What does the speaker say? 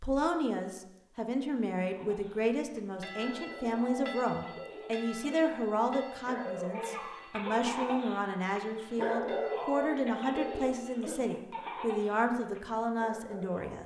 Polonias have intermarried with the greatest and most ancient families of Rome, and you see their heraldic cognizance, a mushroom or on an azure field, quartered in 100 places in the city, with the arms of the Colonnas and Dorias.